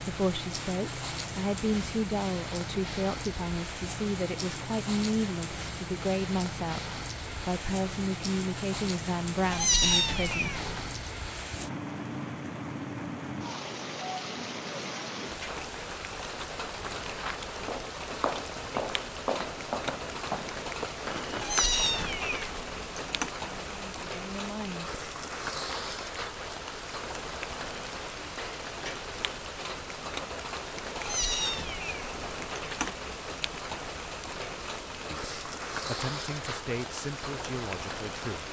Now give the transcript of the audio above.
Before she spoke, I had been too dull or too preoccupied to see that it was quite needless to degrade myself by personally communicating with Van Brandt in his prison. In your mind. Attempting to state simple geological truths.